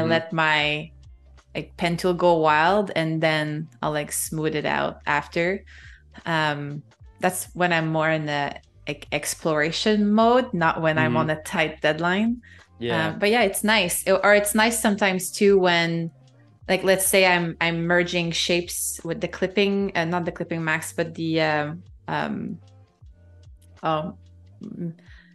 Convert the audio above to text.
let my pen tool go wild, and then I'll smooth it out after. That's when I'm more in the exploration mode, not when I'm on a tight deadline. But yeah, it's nice. It's nice sometimes too when let's say I'm merging shapes with the clipping, not the Clipping Max, but the